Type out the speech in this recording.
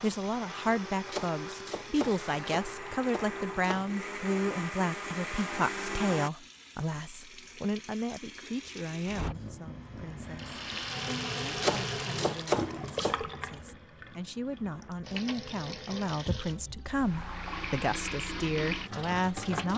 There's a lot of hard-backed bugs. Beetles, I guess, colored like the brown, blue, and black of a peacock's tail. Alas, what an unhappy creature I am, sobbed the princess. "You will," said the princess, and she would not on any account allow the prince to come. "Augustus, dear, alas, he's not